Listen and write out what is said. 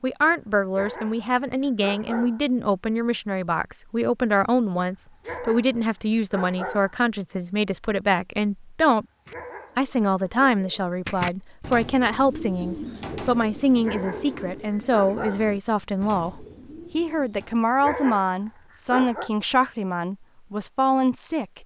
We aren't burglars, and we haven't any gang, and we didn't open your missionary box. We opened our own once, but we didn't have to use the money, so our consciences made us put it back. And don't." "I sing all the time," the shell replied, "for I cannot help singing. But my singing is a secret, and so is very soft and low." He heard that Kamar al-Zaman, son of King Shahriman, was fallen sick,